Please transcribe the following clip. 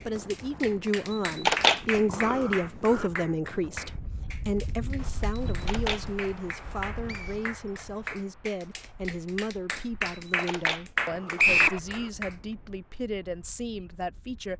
But as the evening drew on, the anxiety of both of them increased, and every sound of wheels made his father raise himself in his bed and his mother peep out of the window. And because disease had deeply pitted and seamed that feature,